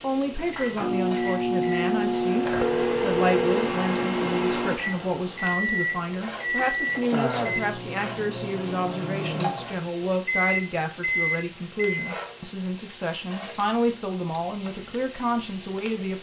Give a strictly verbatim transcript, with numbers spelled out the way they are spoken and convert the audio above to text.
"Only papers on the unfortunate man, I see," said Lightwood, glancing from the description of what was found to the finder. Perhaps its newness, or perhaps the accuracy of his observation and its general look, guided Gafford to a ready conclusion. Glasses in succession finally filled them all, and with a clear conscience awaited the